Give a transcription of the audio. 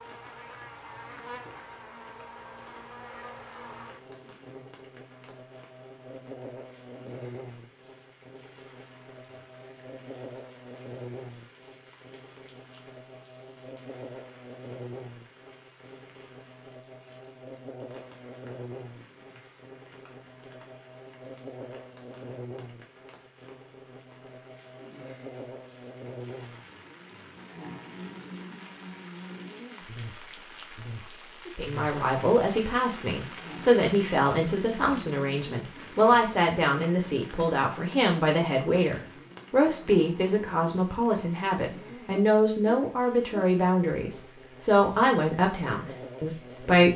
My rival as he passed me, so that he fell into the fountain arrangement, while I sat down in the seat pulled out for him by the head waiter. Roast beef is a cosmopolitan habit and knows no arbitrary boundaries, so I went uptown by